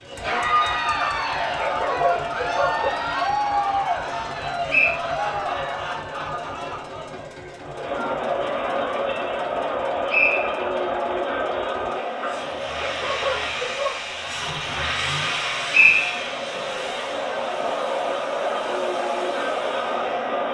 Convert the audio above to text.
(no speech)